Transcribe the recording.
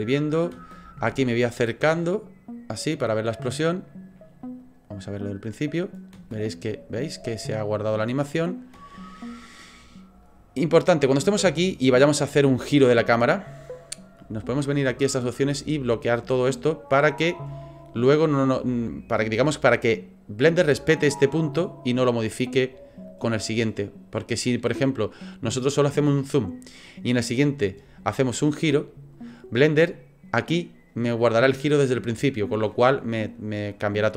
viendo. Aquí me voy acercando, así, para ver la explosión. Vamos a verlo del principio. Veréis que se ha guardado la animación. Importante, cuando estemos aquí y vayamos a hacer un giro de la cámara, nos podemos venir aquí a estas opciones y bloquear todo esto para que luego para que Blender respete este punto y no lo modifique con el siguiente. Porque si, por ejemplo, nosotros solo hacemos un zoom y en el siguiente hacemos un giro, Blender aquí me guardará el giro desde el principio, con lo cual me cambiará todo.